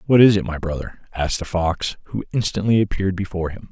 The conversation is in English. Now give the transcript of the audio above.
"What is it, my brother?" asked the fox, who instantly appeared before him.